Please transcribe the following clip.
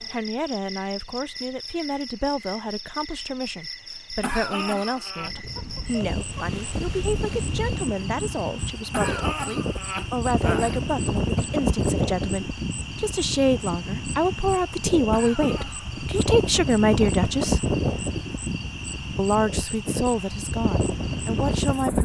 Henrietta and I, of course, knew that Fiammetta de Belleville had accomplished her mission, but apparently no one else knew it. No, Bunny, you'll behave like a gentleman, that is all, she responded thoughtfully. Or rather, like a buffalo with the instincts of a gentleman. Just a shade longer. I will pour out the tea while we wait. Do you take sugar, my dear Duchess? A large, sweet soul that has gone, and what shall my